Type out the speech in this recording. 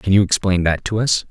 Can you explain that to us?